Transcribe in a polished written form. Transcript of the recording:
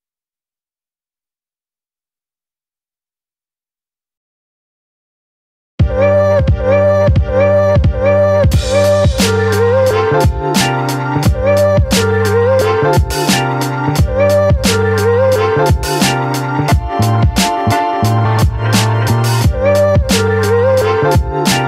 (no speech)